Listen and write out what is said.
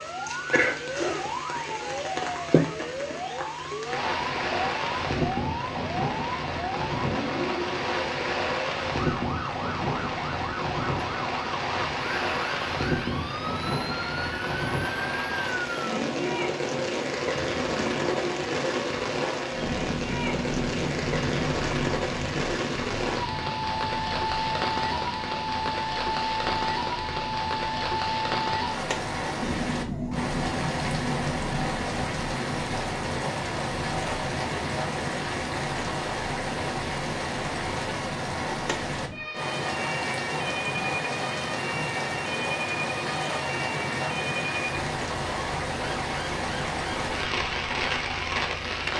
(no speech)